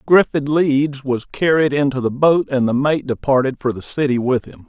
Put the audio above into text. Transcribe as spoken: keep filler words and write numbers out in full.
Griffith Leeds was carried into the boat, and the mate departed for the city with him.